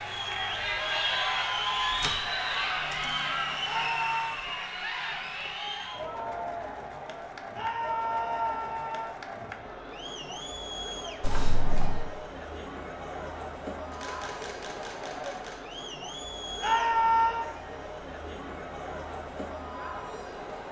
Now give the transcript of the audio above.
(no speech)